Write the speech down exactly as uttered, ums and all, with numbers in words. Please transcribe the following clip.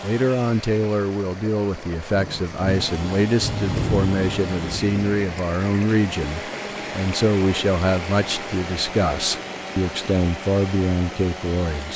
Later on, Taylor will deal with the effects of ice and latest to the formation of the scenery of our own region, and so we shall have much to discuss to extend far beyond Cape Royds.